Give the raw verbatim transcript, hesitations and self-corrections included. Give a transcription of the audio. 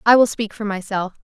I will speak for myself.